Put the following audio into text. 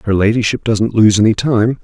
Her ladyship doesn't lose any time.